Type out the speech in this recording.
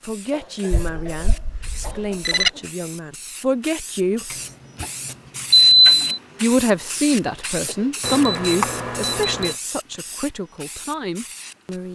"Forget you, Marianne," exclaimed the wretched young man. "Forget you? You would have seen that person, some of you, especially at such a critical time."